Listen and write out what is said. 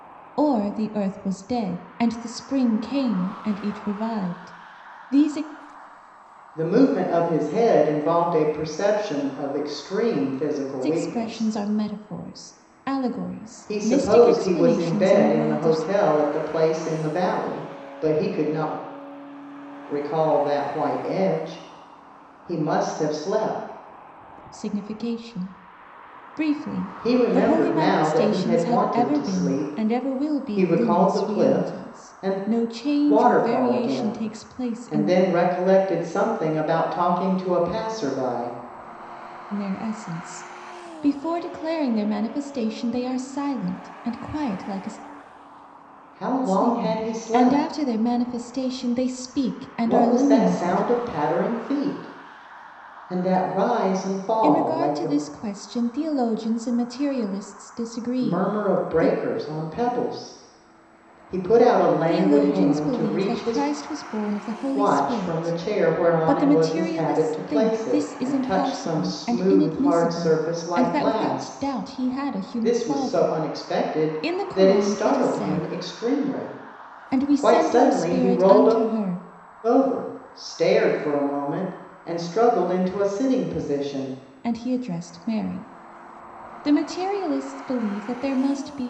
Or the earth was dead, and the spring came, and it revived. The movement of his head involved a perception of extreme physical weakness. Expressions are metaphors, allegories. He supposed he was in bed in the hotel at the place in the valley, but he could not recall that white edge. He must have slept. Signification. Briefly, he remembered now that he had wanted to sleep. And ever will be. He recalled the cliff, and no change or variation takes place. And then recollected something about talking to a passerby. Their essence. Before declaring their manifestation, they are silent and quiet like a. How long had he slept? And after their manifestation, they speak and are luminous. What was that sound of pattering feet? And that rise and fall. In regard to this question, theologians and materialists disagree. Murmur of breakers on pebbles. He put out a languid hand to reach his Christ was born of the Holy watch from the chair whereon it was his habit to place it, and touch some smooth, hard surface like glass. Doubt he had a human this was so unexpected that it startled him extremely. And we quite suddenly he rolled over, stared for a moment, and struggled into a sitting position. And he addressed Mary. The materialists believe that there must be